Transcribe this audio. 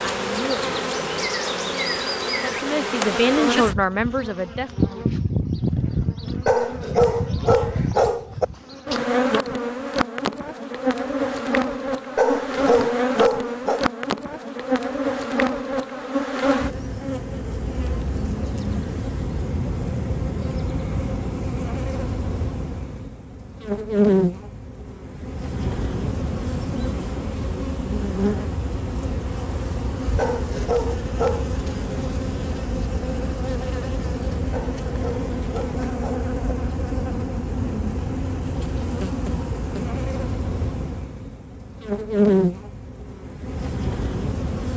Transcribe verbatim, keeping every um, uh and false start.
These abandoned children are members of a deaf